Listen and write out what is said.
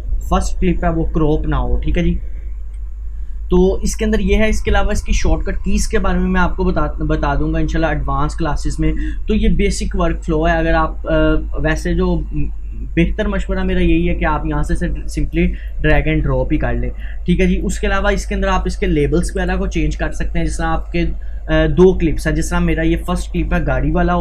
First clip है वो crop ना हो, ठीक है जी। तो इसके अंदर ये है। इसके अलावा इसकी शॉर्टकट कीज़ के बारे में मैं आपको बता दूंगा इंशाल्लाह एडवांस क्लासेस में। तो ये बेसिक वर्क फ्लो है। अगर आप वैसे जो बेहतर मशवरा मेरा यही है कि आप यहाँ से सिंपली ड्रैग एंड ड्रॉप ही कर लें, ठीक है जी। उसके अलावा इसके अंदर आप इसके लेबल्स वगैरह को चेंज कर सकते हैं। जिस तरह आपके 2 क्लिप्स है, जिस तरह मेरा ये फर्स्ट क्लिप है गाड़ी वाला